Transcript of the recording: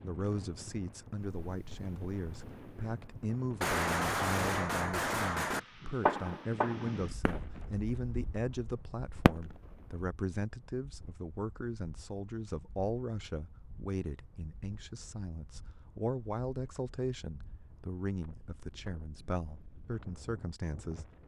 The rows of seats under the white chandeliers, packed immovably in the aisles and down the train, perched on every windowsill and even the edge of the platform, the representatives of the workers and soldiers of all Russia waited in anxious silence or wild exultation the ringing of the chairman's bell. Certain circumstances